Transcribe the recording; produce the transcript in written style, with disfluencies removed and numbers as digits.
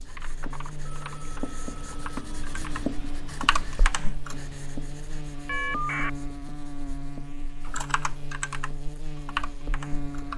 (no speech)